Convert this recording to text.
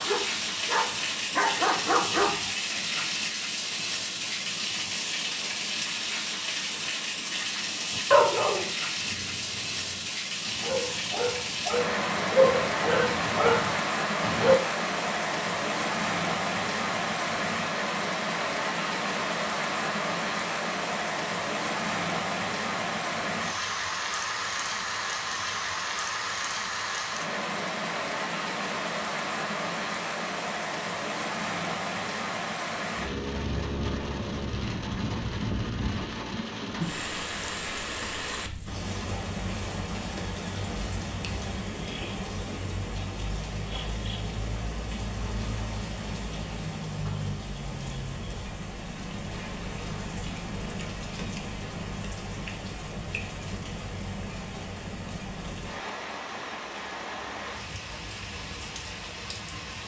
(no speech)